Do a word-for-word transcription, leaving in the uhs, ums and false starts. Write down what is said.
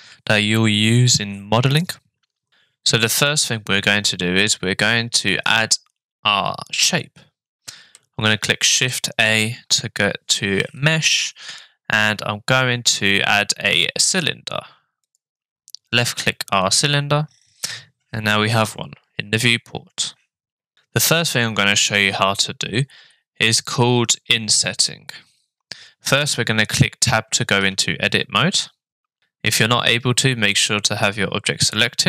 that you'll use in modeling. So the first thing we're going to do is we're going to add our shape. I'm going to click Shift A to get to Mesh, and I'm going to add a cylinder. Left click our cylinder, and now we have one in the viewport. The first thing I'm going to show you how to do is called insetting. First, we're going to click Tab to go into edit mode. If you're not able to, make sure to have your object selected.